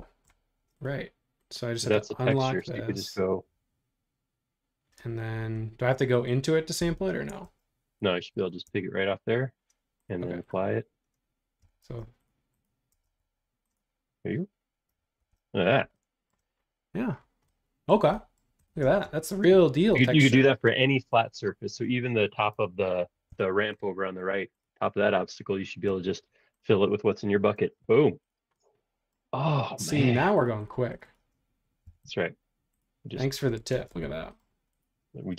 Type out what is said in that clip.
Right. So I just have to unlock this. So you could just go. And then, do I have to go into it to sample it or no? No, you should be able to just pick it right off there and then apply it. So there you go. Look at that. Yeah. Okay. Look at that. That's the real deal. You could do that for any flat surface. So even the top of the ramp over on the right, top of that obstacle, you should be able to just fill it with what's in your bucket. Boom. Oh, see, man. Now we're going quick. That's right. Thanks for the tip. Look at that. We